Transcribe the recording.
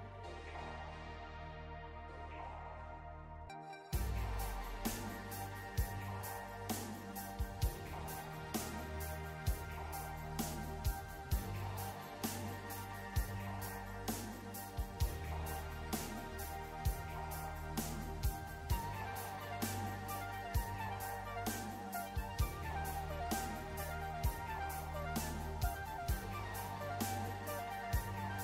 (no speech)